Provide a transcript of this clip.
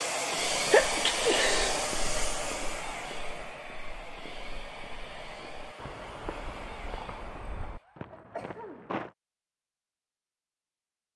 (no speech)